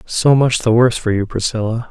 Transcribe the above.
So much the worse for you, Priscilla.